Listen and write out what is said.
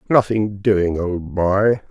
Nothing doing, old boy.